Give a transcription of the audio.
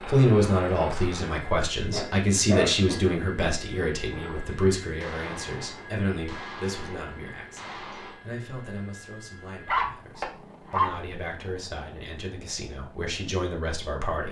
Felina was not at all pleased at my questions. I could see that she was doing her best to irritate me with the brusquerie of her answers. Evidently, this was not a mere accident, and I felt that I must throw some light upon matters. Nadia backed to her side and entered the casino, where she joined the rest of our party.